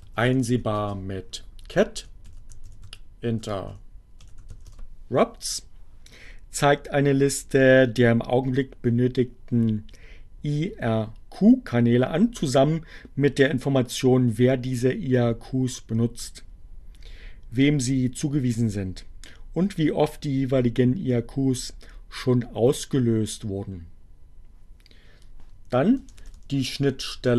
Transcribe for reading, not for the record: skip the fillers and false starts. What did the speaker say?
einsehbar mit cat, interrupts, zeigt eine Liste der im Augenblick benötigten IRQ-Kanäle an, zusammen mit der Information, wer diese IRQs benutzt, wem sie zugewiesen sind und wie oft die jeweiligen IRQs schon ausgelöst wurden. Dann die Schnittstelle